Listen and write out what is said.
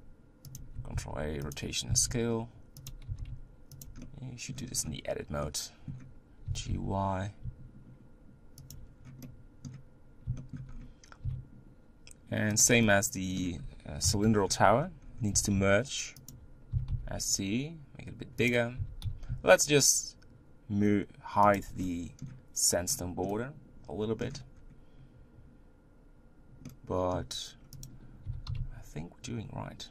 Control A, rotation and scale. You should do this in the edit mode. GY. And same as the cylindrical tower, needs to merge. SC, make it a bit bigger. Let's just hide the sandstone border a little bit. But I think we're doing right.